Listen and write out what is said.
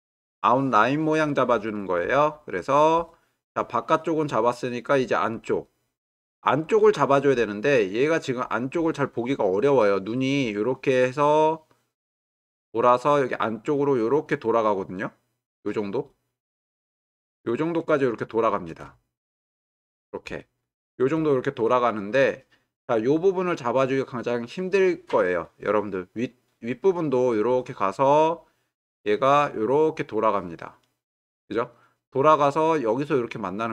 아웃라인 모양 잡아주는 거예요. 그래서 자, 바깥쪽은 잡았으니까 이제 안쪽을 잡아줘야 되는데 얘가 지금 안쪽을 잘 보기가 어려워요. 눈이 이렇게 해서 돌아서 여기 안쪽으로 이렇게 돌아가거든요. 요 정도까지 이렇게 돌아갑니다. 이렇게 요 정도 이렇게 돌아가는데, 자, 요 부분을 잡아주기가 가장 힘들 거예요. 여러분들 윗부분도 이렇게 가서 얘가 이렇게 돌아갑니다. 그죠? 돌아가서 여기서 이렇게 만나는